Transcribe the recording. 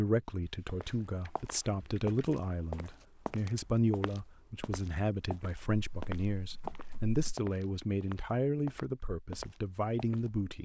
directly to Tortuga, but stopped at a little island near Hispaniola, which was inhabited by French buccaneers, and this delay was made entirely for the purpose of dividing the booty.